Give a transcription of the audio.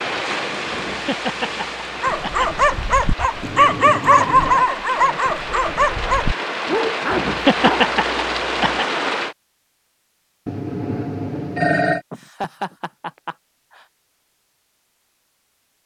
(no speech)